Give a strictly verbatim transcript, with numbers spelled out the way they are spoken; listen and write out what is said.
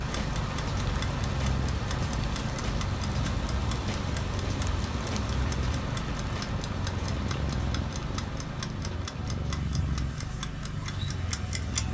(no speech)